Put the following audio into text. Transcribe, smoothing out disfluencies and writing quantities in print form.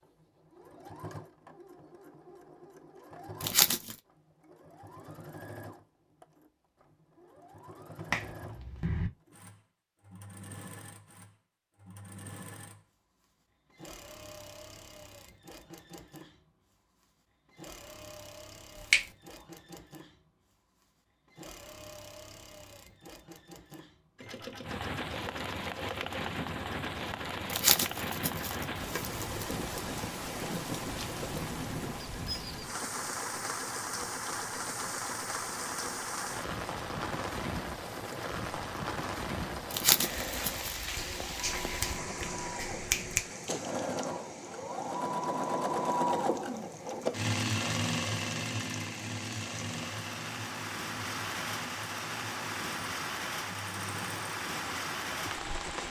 (no speech)